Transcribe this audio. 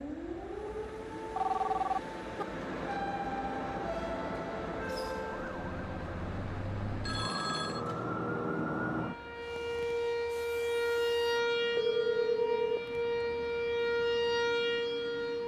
(no speech)